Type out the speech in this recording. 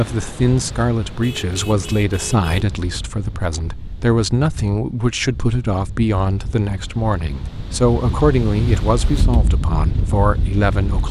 of the thin scarlet breeches was laid aside, at least for the present. There was nothing which should put it off beyond the next morning, so accordingly it was resolved upon for 11 o'clock.